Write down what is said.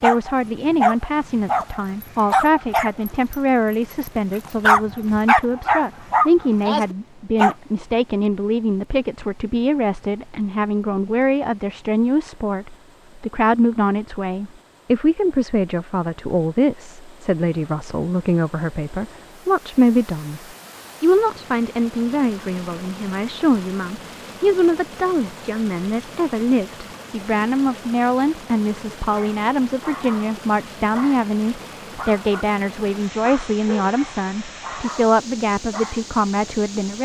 There was hardly anyone passing at the time. All traffic had been temporarily suspended, so there was none to obstruct. Thinking they had been mistaken in believing the pickets were to be arrested, and having grown weary of their strenuous sport, the crowd moved on its way. "If we can persuade your father to all this," said Lady Russell, looking over her paper, "much may be done." "You will not find anything very agreeable in him, I assure you, ma'am. He is one of the dullest young men that ever lived." Steve Branham of Maryland and Mrs. Pauline Adams of Virginia marched down the avenue, their gay banners waving joyously in the autumn sun, to fill up the gap of the two comrades who had been arrested.